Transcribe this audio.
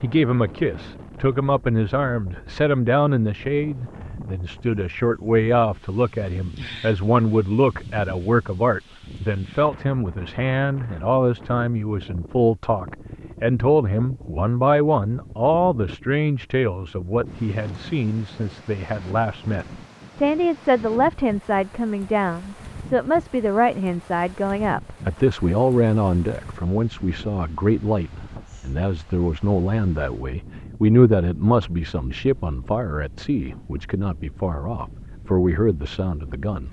He gave him a kiss, took him up in his arms, set him down in the shade, then stood a short way off to look at him as one would look at a work of art, then felt him with his hand, and all this time he was in full talk, and told him, one by one, all the strange tales of what he had seen since they had last met. Sandy had said the left-hand side coming down, so it must be the right-hand side going up. At this we all ran on deck, from whence we saw a great light, and as there was no land that way, we knew that it must be some ship on fire at sea, which could not be far off, for we heard the sound of the gun.